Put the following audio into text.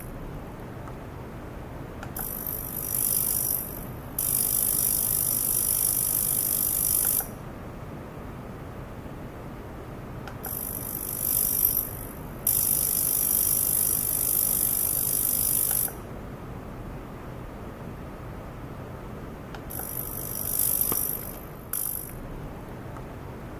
(no speech)